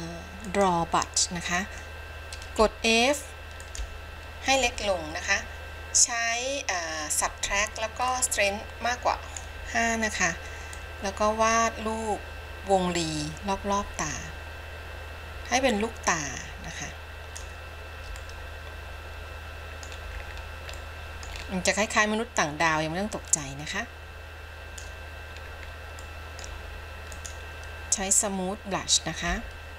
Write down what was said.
draw but นะคะกด F ให้เล็กลงนะคะใช้ subtract แล้วก็ strength มากกว่า5นะคะแล้วก็วาดรูปวงรีรอบๆตาให้เป็นลูกตานะคะมันจะคล้ายๆมนุษย์ต่างดาวยังไม่ต้องตกใจนะคะใช้ smooth brush นะคะ